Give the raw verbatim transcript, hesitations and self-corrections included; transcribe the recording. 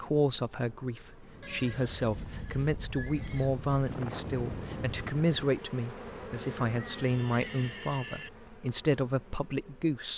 cause of her grief, she herself commenced to weep more violently still, and to commiserate me, as if I had slain my own father, instead of a public goose.